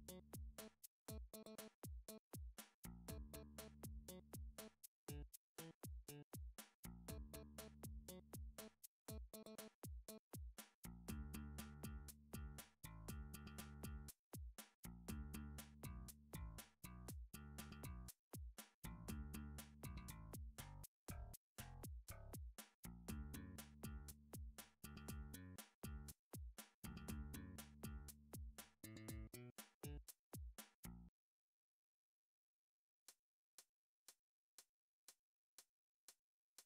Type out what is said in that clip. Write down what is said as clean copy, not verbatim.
(no speech)